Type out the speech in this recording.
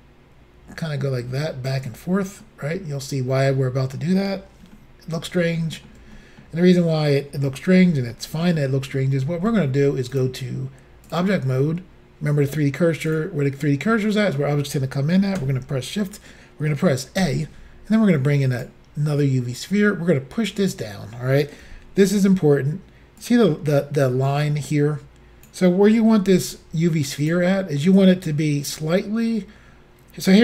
kind of go like that, back and forth, right? You'll see why we're about to do that. It looks strange. And the reason why it looks strange, and it's fine that it looks strange, is what we're going to do is go to object mode. Remember the 3D cursor, where the 3D cursor is at, is where objects tend to come in at. We're going to press Shift, we're going to press A, and then we're going to bring in another UV sphere. We're going to push this down, all right? This is important. See the line here? So where you want this UV sphere at is you want it to be slightly, so here